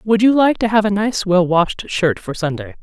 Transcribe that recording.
Would you like to have a nice, well-washed shirt for Sunday?